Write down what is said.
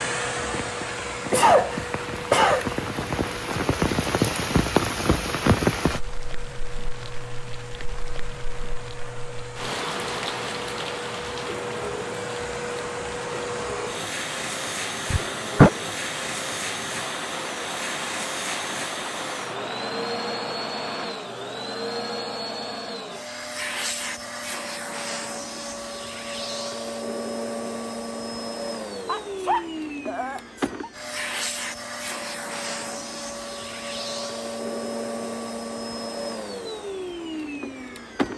(no speech)